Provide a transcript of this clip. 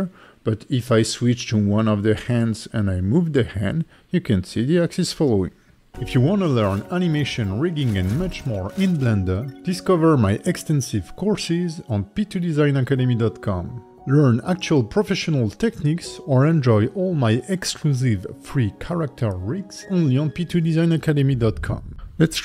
But if I switch to one of the hands and I move the hand, you can see the axis following. If you want to learn animation, rigging and much more in Blender, discover my extensive courses on p2designacademy.com. Learn actual professional techniques or enjoy all my exclusive free character rigs only on p2designacademy.com. Let's